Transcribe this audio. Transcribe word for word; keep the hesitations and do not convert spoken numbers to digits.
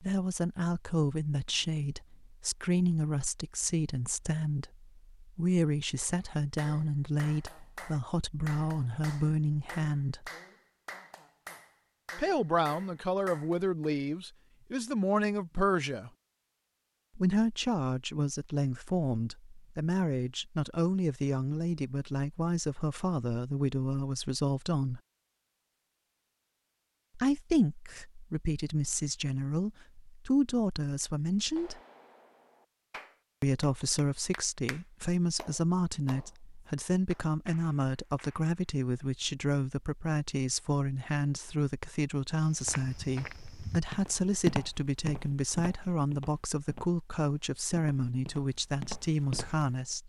There was an alcove in that shade, screening a rustic seat and stand. Weary, she sat her down and laid the hot brow on her burning hand. Pale brown, the color of withered leaves, it is the morning of Persia. When her charge was at length formed, the marriage not only of the young lady but likewise of her father, the widower, was resolved on. "I think," repeated Missus General, "two daughters were mentioned?" A officer of sixty, famous as a martinet, had then become enamoured of the gravity with which she drove the proprieties four in hand through the Cathedral Town Society, and had solicited to be taken beside her on the box of the cool coach of ceremony to which that team was harnessed.